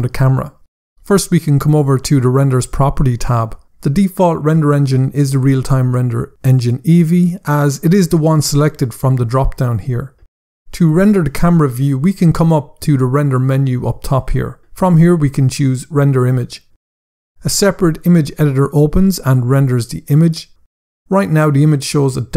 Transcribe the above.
the camera. First, we can come over to the Renders Property tab. The default render engine is the Realtime Render Engine Eevee, as it is the one selected from the drop down here. To render the camera view, we can come up to the render menu up top here. From here we can choose Render Image. A separate image editor opens and renders the image. Right now the image shows a